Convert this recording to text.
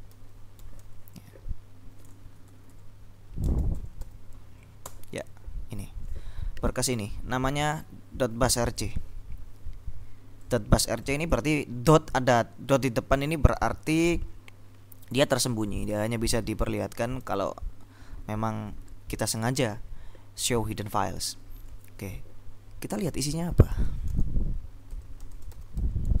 Ya, ini berkas ini namanya .basrc. .basrc ini berarti dot di depan, ini berarti dia tersembunyi, dia hanya bisa diperlihatkan kalau memang kita sengaja show hidden files. Oke, kita lihat isinya apa.